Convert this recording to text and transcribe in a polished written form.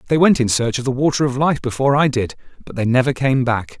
They went in search of the water of life before I did, but they never came back.